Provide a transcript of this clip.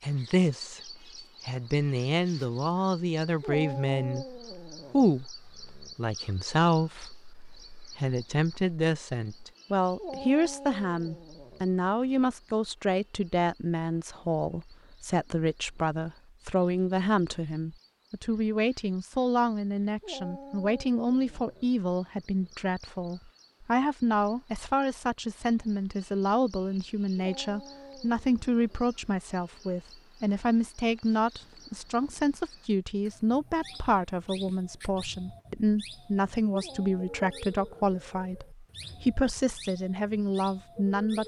And this had been the end of all the other brave men who, like himself, had attempted the ascent. Well, here's the ham, and now you must go straight to Dead Man's Hall, said the rich brother, throwing the ham to him. But to be waiting so long in inaction, and waiting only for evil, had been dreadful. I have now, as far as such a sentiment is allowable in human nature, nothing to reproach myself with, and if I mistake not, a strong sense of duty is no bad part of a woman's portion. Nothing was to be retracted or qualified. He persisted in having loved none but